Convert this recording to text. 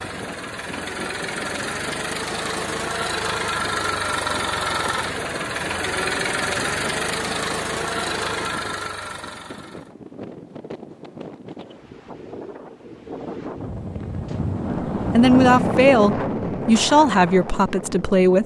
And then without fail, you shall have your puppets to play with.